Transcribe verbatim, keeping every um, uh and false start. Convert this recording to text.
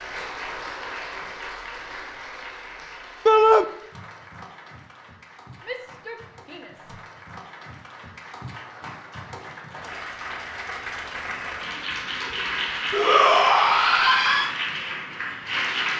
Philip! Mister Penis.